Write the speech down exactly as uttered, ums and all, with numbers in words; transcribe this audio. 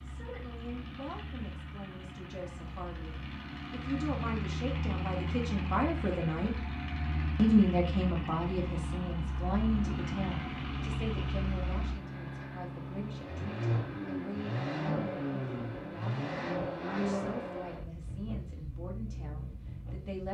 Certainly. Welcome, exclaimed Mister Joseph heartily. If you don't mind a shakedown by the kitchen fire for the night. Evening there came a body of Hessians flying into the town to say that General Washington had surprised the British at Trenton and bringing out a which so frightened the Hessians in Bordentown that they left